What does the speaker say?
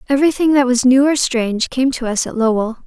Everything that was new or strange came to us at Lowell.